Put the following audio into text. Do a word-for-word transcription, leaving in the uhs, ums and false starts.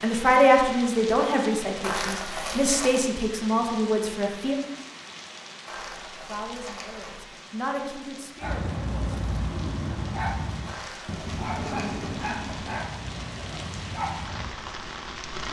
And the Friday afternoons they don't have recitations, Miss Stacy takes them off in the woods for a field. Flowers and birds, not a kindred spirit.